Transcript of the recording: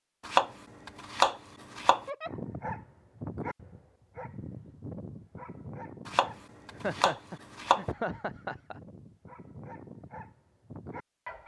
(no speech)